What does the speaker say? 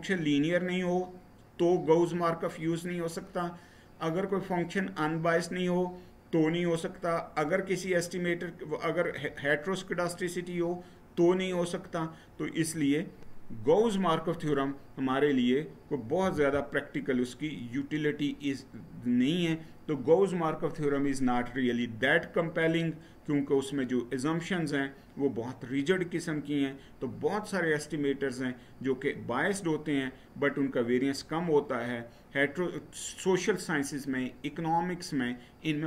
Function linear नहीं हो तो गाउस मार्कअप यूज़ नहीं हो सकता। अगर कोई फंक्शन अनबायस्ड नहीं हो तो नहीं हो सकता। अगर किसी एस्टिमेटर अगर हेट्रोस्केडास्टिसिटी हो तो नहीं हो सकता। तो इसलिए गाउस मार्कअप थ्योरम हमारे लिए कोई बहुत ज़्यादा प्रैक्टिकल उसकी यूटिलिटी इज नहीं है। तो Gauss markup theorem is not really that compelling, क्योंकि उसमें जो एजम्पशंस हैं वो बहुत रिजिड किस्म की हैं। तो बहुत सारे एस्टिमेटर्स हैं जो कि बायस्ड होते हैं बट उनका वेरिएंस कम होता है। सोशल साइंसेस में, इकोनॉमिक्स में, इनमें